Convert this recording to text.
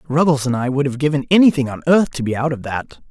Ruggles and I would have given anything on earth to be out of that.